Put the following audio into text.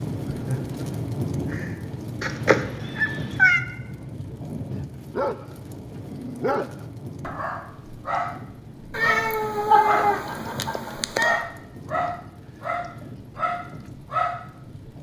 (no speech)